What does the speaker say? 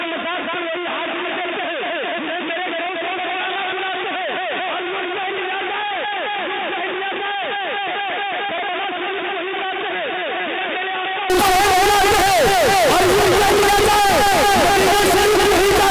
(no speech)